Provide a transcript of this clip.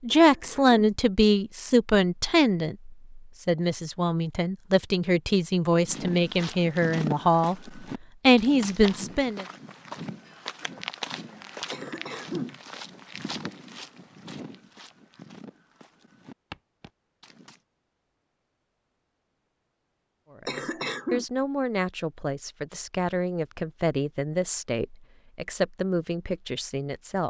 "Jack's learning to be superintendent," said Mrs. Wilmington, lifting her teasing voice to make him hear her in the hall, "and he's been spending There's no more natural place for the scattering of confetti than this State, except the moving picture scene itself.